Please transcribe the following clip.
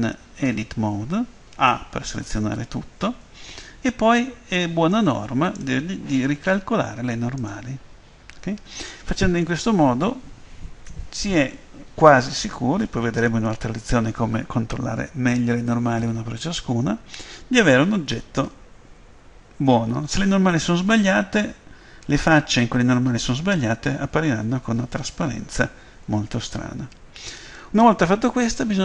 Edit Mode, A per selezionare tutto, e poi è buona norma di ricalcolare le normali. Okay? Facendo in questo modo si è quasi sicuri, poi vedremo in un'altra lezione come controllare meglio le normali una per ciascuna, di avere un oggetto buono. Se le normali sono sbagliate, le facce in cui le normali sono sbagliate appariranno con una trasparenza molto strana. Una volta fatto questo bisogna